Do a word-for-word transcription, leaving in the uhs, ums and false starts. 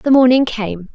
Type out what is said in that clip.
The morning came.